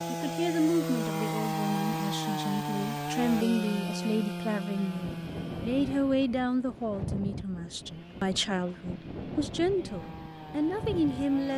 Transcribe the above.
You could hear the movement of the old woman as she gently, tremblingly, as Lady Clavering made her way down the hall to meet her master. My childhood was gentle, and nothing in him led